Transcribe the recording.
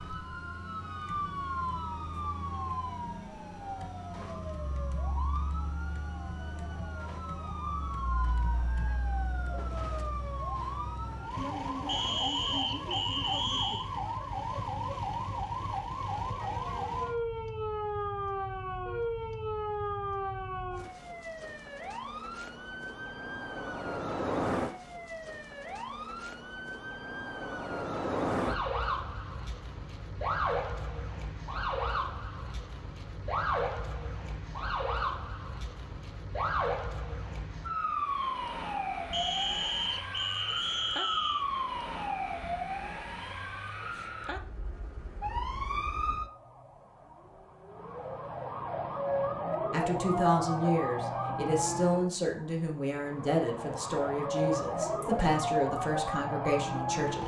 After 2,000 years, it is still uncertain to whom we are indebted for the story of Jesus, the pastor of the First Congregational Church